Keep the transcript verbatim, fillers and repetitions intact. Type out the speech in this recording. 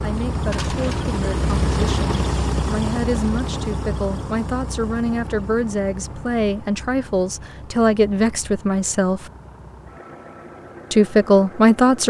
I make but a poor figure at composition. My head is much too fickle. My thoughts are running after birds' eggs, play, and trifles, till I get vexed with myself. Too fickle. My thoughts are